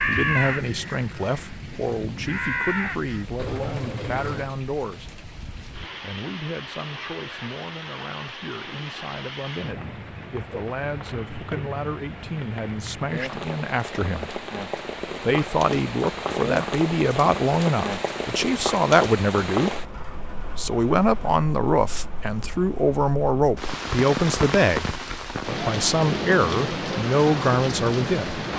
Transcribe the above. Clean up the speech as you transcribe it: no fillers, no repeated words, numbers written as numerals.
He didn't have any strength left. Poor old Chief, he couldn't breathe, let alone batter down doors. And we'd had some choice morning around here inside of a minute if the lads of Hook and Ladder 18 hadn't smashed in after him. They thought he'd looked for that baby about long enough. The Chief saw that would never do. So we went up on the roof and threw over more rope. He opens the bag. By some error, no garments are within.